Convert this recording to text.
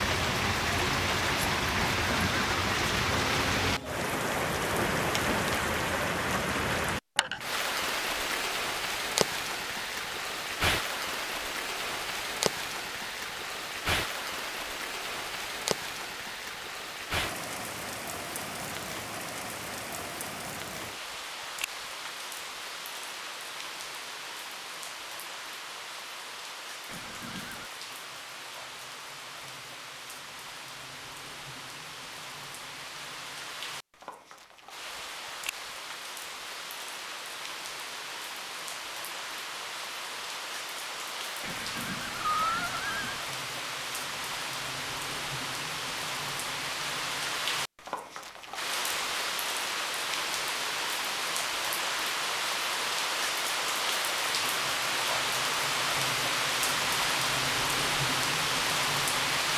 (no speech)